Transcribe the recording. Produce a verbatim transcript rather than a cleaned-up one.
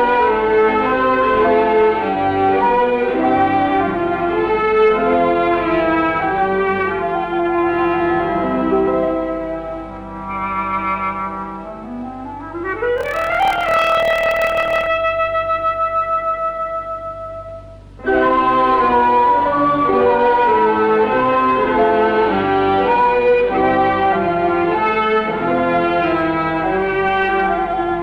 (no speech)